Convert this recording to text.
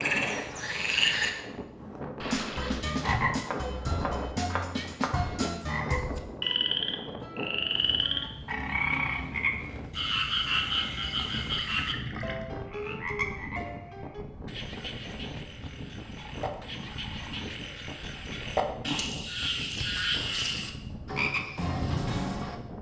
(no speech)